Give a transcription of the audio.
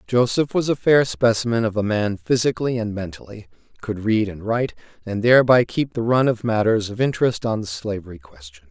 Joseph was a fair specimen of a man physically and mentally, could read and write, and thereby keep the run of matters of interest on the slavery question.